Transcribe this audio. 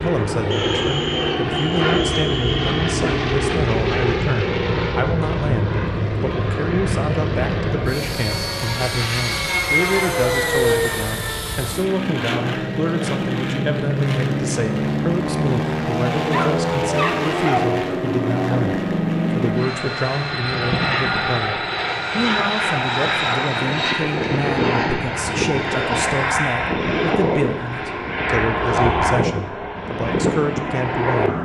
Hello, said the Englishman, but if you will not stand in plain sight this minute on my return, I will not land, but will carry Usanga back to the British camp and have him hanged. The aviator dug his toe into the ground, and still looking down, blurted something which he evidently hated to say. Her lips moved, but whether they just consent or refusal, he did not know, for the words were drowned in the air of the propeller. Meanwhile, from the depth of the ravine came a man with a pickaxe shaped like a stork's neck, with a bill on it. Tethered as a possession, the black's courage began to wane.